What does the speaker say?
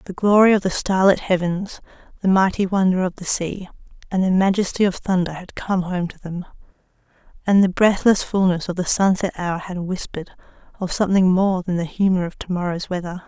The glory of the starlit heavens, the mighty wonder of the sea, and the majesty of thunder had come home to them. And the breathless fullness of the sunset hour had whispered of something more than the humour of tomorrow's weather.